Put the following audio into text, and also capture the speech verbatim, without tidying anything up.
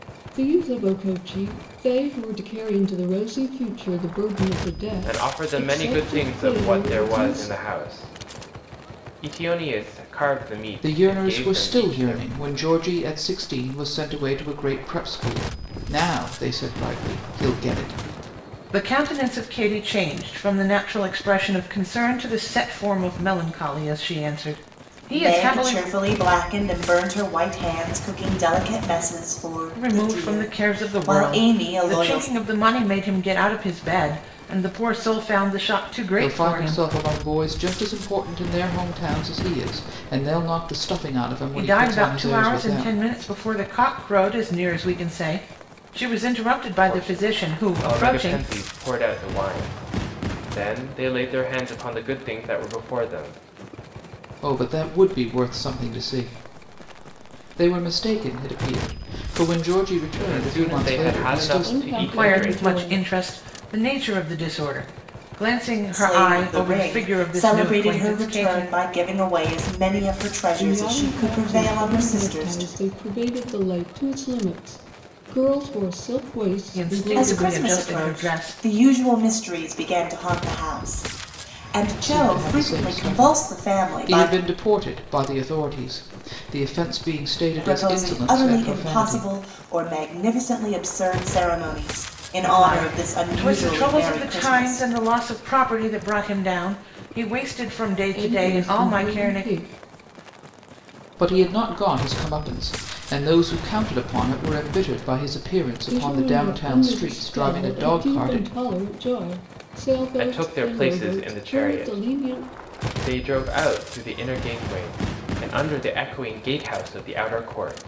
These of Okochi, they who were to carry into the rosy future the burden of the dead, and offered them many good things of what there was in the house. Eteonius carved the meat. The yearners were still yearning when Georgie, at sixteen, was sent away to a great prep school. Now, they said brightly, he'll get it. The countenance of Katie changed from the natural expression of concern to the set form of melancholy as she answered. He is happily cheerfully blackened and burned her white hands cooking delicate messes for removed from the cares of the world. While Amy, a the choking of the money made him get out of his bed, and the poor soul found the shock too great for him. He'll find himself among boys just as important in their hometowns as he is, and they'll knock the stuffing out of him when he, he died about two hours and ten minutes before the cock crowed, as near as we can say. She was interrupted by the physician, who, approaching, poured out the wine. Then they laid their hands upon the good things that were before them. Oh, but that would be worth something to see. They were mistaken, it appeared, for when Georgie returned a few months later, he still inquired with much interest the nature of the disorder. Glancing her eye over the figure of this celebrated her return by giving away as many of her treasures as she could prevail on her sisters. They pervaded the lake to its limits. Girls wore silk waists. As Christmas approached, the usual mysteries began to haunt the house. And Joe frequently convulsed the family. He had been deported by the authorities, the offense being stated as insolence utterly impossible or magnificently absurd ceremonies in honor of this unusually merry Christmas. 'Twas the troubles of the times and the loss of property that brought him down. He wasted from day to day in all my care and... But he had not got his comeuppance, and those who counted upon it were embittered by his appearance upon the downtown streets driving a dog-cart. And took their places in the chariot. They drove out through the inner gateway, and under the echoing gatehouse of the outer court.